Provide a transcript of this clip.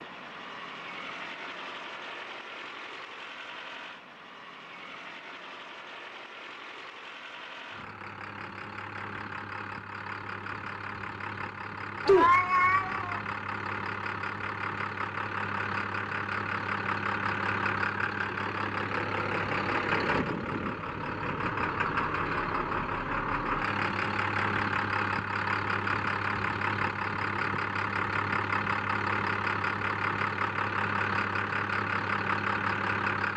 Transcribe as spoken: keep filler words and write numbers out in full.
(no speech)